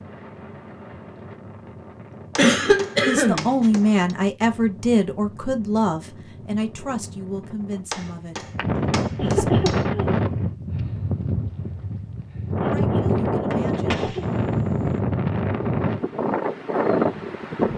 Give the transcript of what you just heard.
He's the only man I ever did or could love, and I trust you will convince him of it. Right, you can imagine.